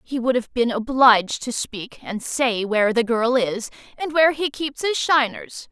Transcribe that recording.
He would have been obliged to speak and say where the girl is and where he keeps his shiners.